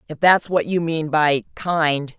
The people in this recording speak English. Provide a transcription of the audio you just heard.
If that's what you mean by kind,